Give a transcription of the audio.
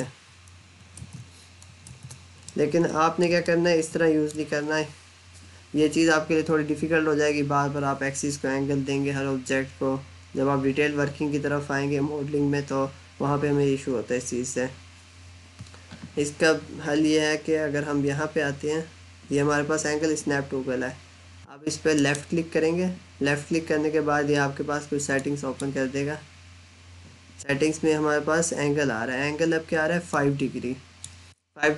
लेकिन आपने क्या करना है, इस तरह यूज़ नहीं करना है। ये चीज़ आपके लिए थोड़ी डिफ़िकल्ट हो जाएगी। बार बार आप एक्सिस को एंगल देंगे हर ऑब्जेक्ट को। जब आप डिटेल वर्किंग की तरफ आएंगे मॉडलिंग में तो वहाँ पे हमें इशू होता है इस चीज़ से। इसका हल ये है कि अगर हम यहाँ पे आते हैं, ये हमारे पास एंगल स्नैप टूल है। अब इस पर लेफ़्ट क्लिक करेंगे। लेफ़्ट क्लिक करने के बाद ये आपके पास कुछ सेटिंग्स ओपन कर देगा। सेटिंग्स में हमारे पास एंगल आ रहा है। एंगल अब क्या आ रहा है 5 डिग्री।